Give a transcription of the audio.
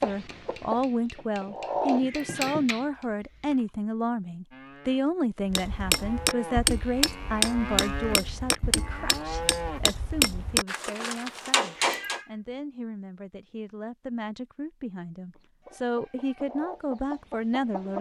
All went well. He neither saw nor heard anything alarming. The only thing that happened was that the great iron-barred door shut with a crash as soon as he was fairly outside. And then he remembered that he had left the magic root behind him, so he could not go back for another load